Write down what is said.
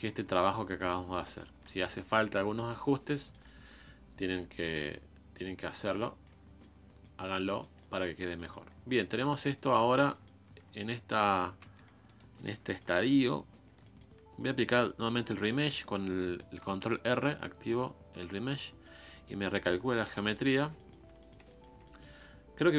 que este trabajo que acabamos de hacer. Si hace falta algunos ajustes, tienen que hacerlo. Háganlo para que quede mejor. Bien, tenemos esto ahora en este estadio. Voy a aplicar nuevamente el remesh con el control R. Activo el remesh y me recalcula la geometría. Creo que